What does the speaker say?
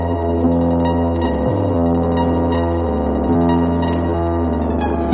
(no speech)